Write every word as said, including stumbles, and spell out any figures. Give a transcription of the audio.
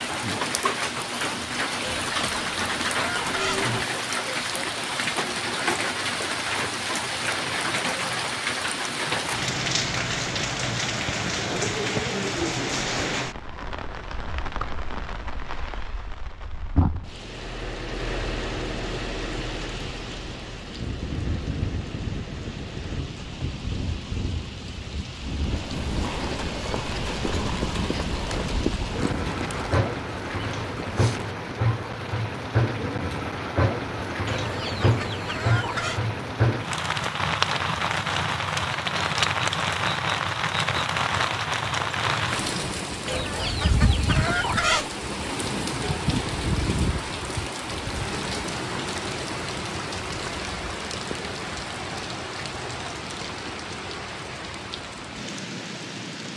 (no speech)